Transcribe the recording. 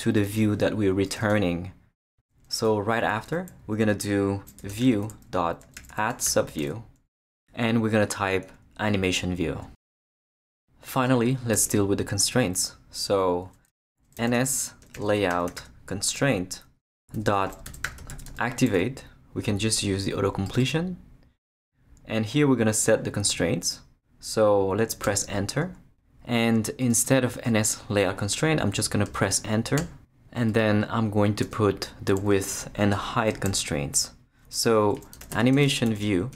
to the view that we're returning. So right after, we're gonna do view.addSubview, and we're gonna type animation view. Finally, let's deal with the constraints. So NSLayout constraint dot activate, we can just use the auto completion, and here we're gonna set the constraints. So let's press enter, and instead of NSLayout constraint, I'm just gonna press enter, and then I'm going to put the width and height constraints. So animation view